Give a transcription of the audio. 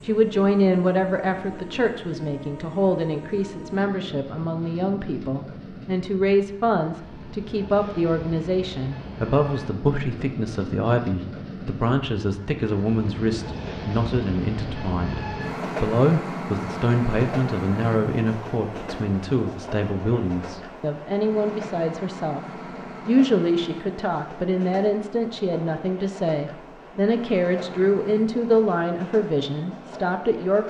She would join in whatever effort the church was making to hold and increase its membership among the young people and to raise funds to keep up the organization. Above was the bushy thickness of the ivy, the branches as thick as a woman's wrist, knotted and intertwined. Below was the stone pavement of a narrow inner court between two of the stable buildings. Of anyone besides herself. Usually she could talk, but in that instant she had nothing to say. Then a carriage drew into the line of her vision, stopped at York